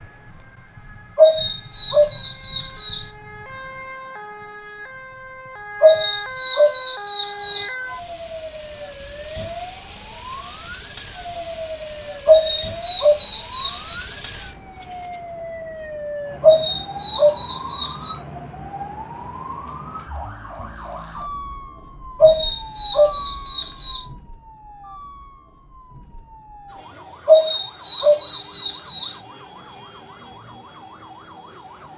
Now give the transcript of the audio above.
(no speech)